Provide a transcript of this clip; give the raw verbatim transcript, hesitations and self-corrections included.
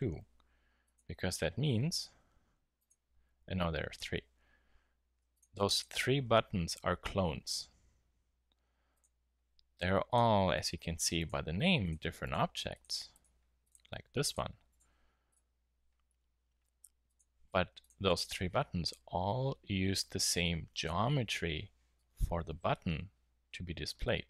two, because that means, and now there are three. Those three buttons are clones. They're all, as you can see by the name, different objects, like this one. But those three buttons all use the same geometry for the button to be displayed.